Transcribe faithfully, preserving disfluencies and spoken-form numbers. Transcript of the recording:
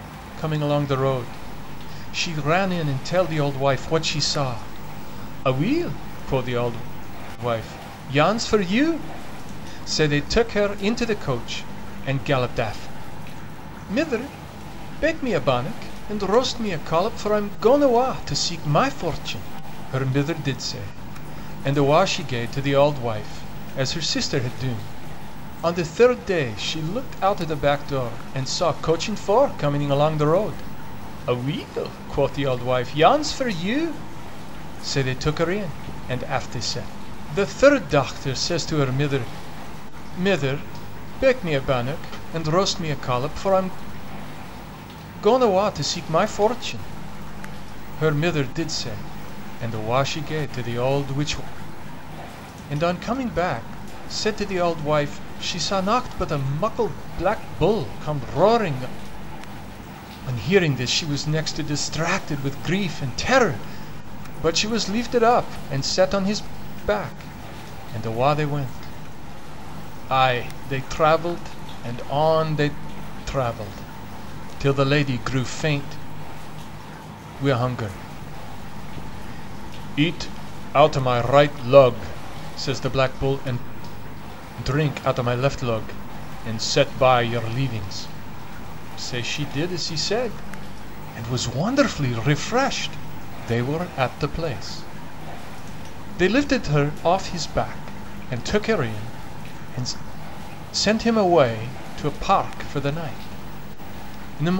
coming along the road. She ran in and telled the auld wife what she saw. "Aweel," quo' the auld wife, "yon's for you." So they took her into the coach and galloped aff. "Mither, bake me a bannock, and roast me a collop, for I'm gaun awa' to seek my fortune." Her mither did sae, and awa' she gaed to the auld wife, as her sister had done. On the third day she looked out at the back door, and saw coach and four coming along the road. "Aweel," quoth the auld wife, "yon's for you." So they took her in, and aff they set. The third dochter says to her mither, "Mither, bake me a bannock, and roast me a collop, for I'm gaun awa' to seek my fortune." Her mither did sae, and awa' she gaed to the auld witch, and on coming back said to the auld wife she saw nocht but a muckle black bull come roaring. On hearing this she was next to distracted with grief and terror, but she was lifted up and set on his back, and awa' they went. Aye, they travelled, and on they travelled, till the lady grew faint wi' hunger. "Eat out of my right lug," says the Black Bull, "and drink out of my left lug, and set by your leavings." So she did as he said, and was wonderfully refreshed. They were at the place. They lifted her off his back, and took her in, and sent him away to a park for the night. In the